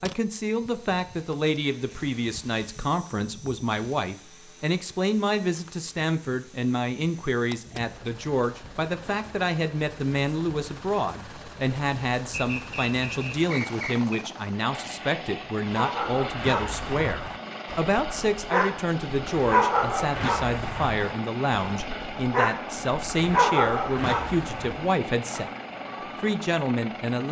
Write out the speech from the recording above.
I concealed the fact that the lady of the previous night's conference was my wife, and explained my visit to Stamford and my inquiries at the George by the fact that I had met the man Lewis abroad, and had had some financial dealings with him which I now suspected were not altogether square. About 6 I returned to the George, and sat beside the fire in the lounge, in that self-same chair where my fugitive wife had sat. 3 gentlemen and a